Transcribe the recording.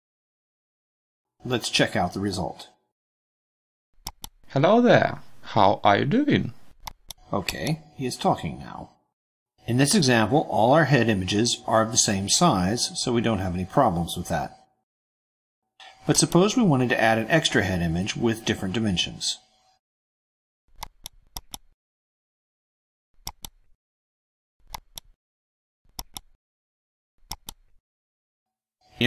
Let's check out the result. Hello there. How are you doing? Okay, he is talking now. In this example, all our head images are of the same size, so we don't have any problems with that. But suppose we wanted to add an extra head image with different dimensions.